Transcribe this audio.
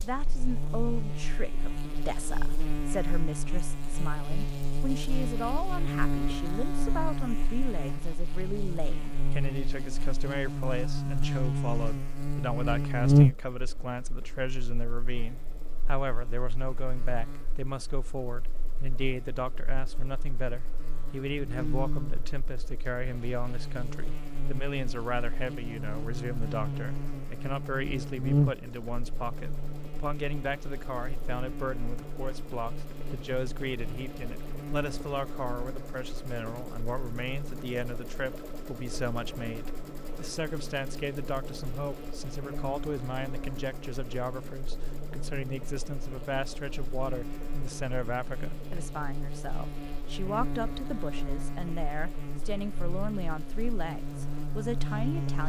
"That is an old trick of Fidessa," said her mistress, smiling. "When she is at all unhappy, she limps about on 3 legs as if really lame." Kennedy took his customary place, and Cho followed, but not without casting a covetous glance at the treasures in the ravine. However, there was no going back. They must go forward, and indeed the doctor asked for nothing better. He would even have welcomed a tempest to carry him beyond this country. "The millions are rather heavy, you know," resumed the doctor. "They cannot very easily be put into one's pocket." Upon getting back to the car, he found it burdened with the quartz blocks that Joe's greed had heaped in it. "Let us fill our car with the precious mineral, and what remains at the end of the trip will be so much made." This circumstance gave the doctor some hope, since it recalled to his mind the conjectures of geographers concerning the existence of a vast stretch of water in the center of Africa. Satisfying herself, she walked up to the bushes, and there, standing forlornly on 3 legs, was a tiny Italian